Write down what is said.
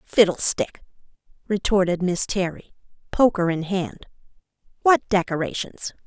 "Fiddlestick," retorted Miss Terry, poker in hand. "What decorations?